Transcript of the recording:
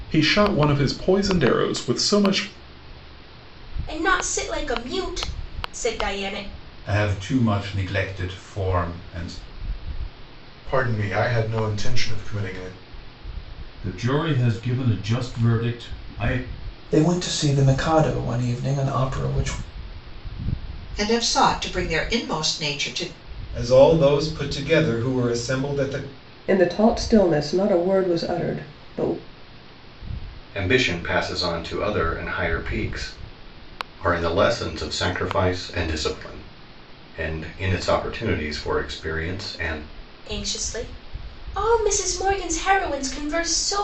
He shot one of his poisoned arrows with so much... And not sit like a mute, said Diana. I have too much neglected form and... Pardon me, I had no intention of committing it. The jury has given a just verdict. They went to see the Mikado one evening, an opera which... And have sought to bring their inmost nature to... As all those put together who were assembled at the... In the taut stillness, not a word was uttered, but... Ambition passes on to other and higher peaks, are in the lessons of sacrifice and discipline, and in its opportunities for experience and... Anxiously. All Mrs. Morgan's heroines converse so